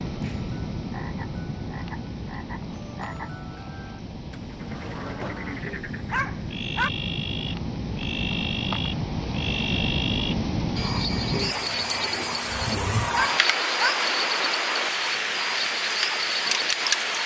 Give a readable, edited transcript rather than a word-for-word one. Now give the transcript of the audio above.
(no speech)